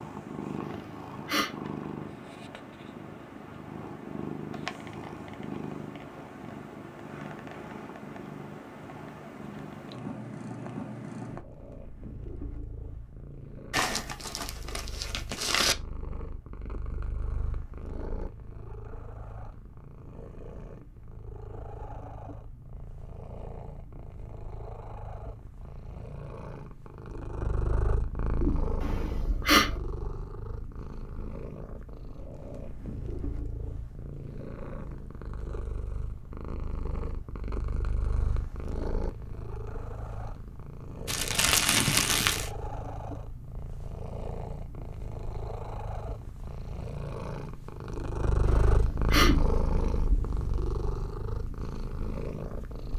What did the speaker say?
(no speech)